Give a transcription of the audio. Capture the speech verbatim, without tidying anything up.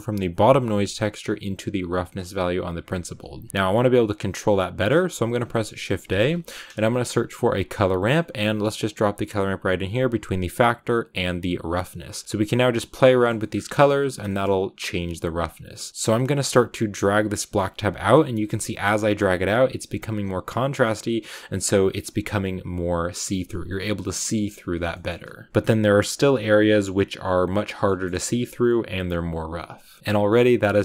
from the bottom noise texture into the roughness value on the principled. Now I want to be able to control that better, so I'm going to press Shift A, and I'm going to search for a color ramp, and let's just drop the color ramp right in here between the factor and the roughness. So we can now just play around with these colors, and that'll change the roughness. So I'm going to start to drag this black tab out, and you can see as I drag it out, it's becoming more contrasty, and so it's becoming more see-through. You're able to see through that better. But then there are still areas which are much harder to see through, and they're more rough. And already that is